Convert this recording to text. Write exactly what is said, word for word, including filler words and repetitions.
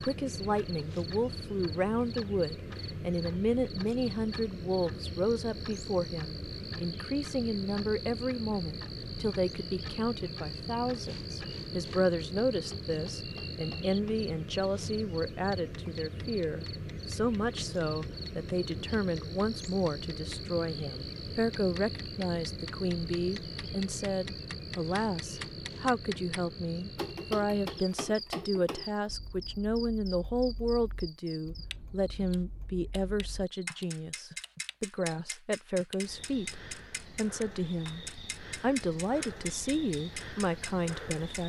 Quick as lightning, the wolf flew round the wood, and in a minute many hundred wolves rose up before him, increasing in number every moment, till they could be counted by thousands. His brothers noticed this, and envy and jealousy were added to their fear, so much so that they determined once more to destroy him. Ferko recognized the queen bee and said, "Alas, how could you help me? For I have been set to do a task which no one in the whole world could do, let him be ever such a genius." The grass at Ferko's feet, and said to him, "I'm delighted to see you, my kind benefactor.